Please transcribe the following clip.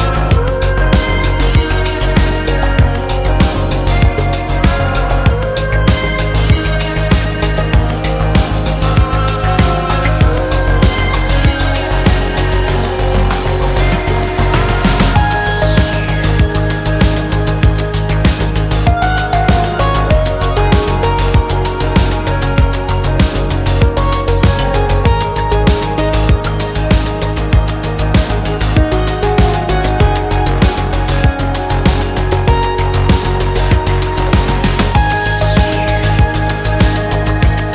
(no speech)